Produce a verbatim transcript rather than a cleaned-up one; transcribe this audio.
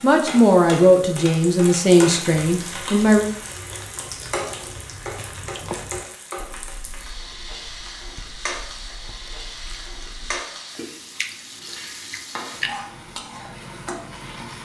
Much more I wrote to James in the same strain in my